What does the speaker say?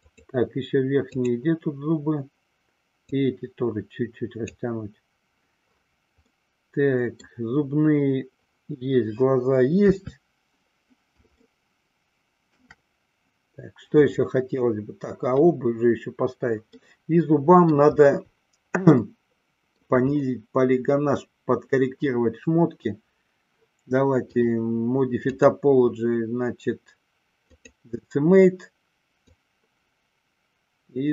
Так, еще верхние, где тут зубы? И эти тоже чуть-чуть растянуть. Так, зубные есть, глаза есть. Так, что еще хотелось бы? Так, а обувь же еще поставить. И зубам надо понизить полигонаж, подкорректировать шмотки. Давайте Modify Topology, значит, Decimate.